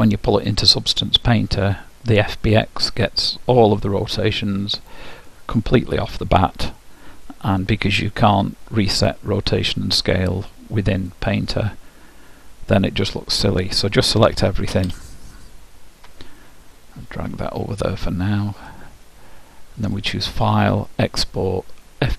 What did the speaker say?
when you pull it into Substance Painter, the FBX gets all of the rotations completely off the bat, and because you can't reset rotation and scale within Painter, then it just looks silly. So just select everything, and drag that over there for now, and then we choose File, Export,